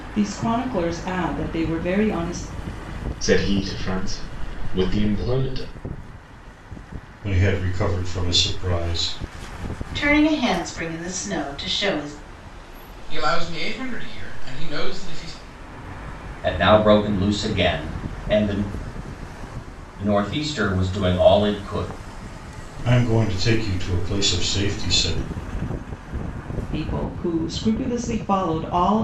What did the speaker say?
These chroniclers add that they were very honest, said he to France, with the employment when he had recovered from his surprise. Turning a handspring in the snow to show his... He allows me 800 a year, and he knows that if he's... Had now broken loose again, and the Northeaster was doing all it could. I'm going to take you to a place of safety, said people who scrupulously followed all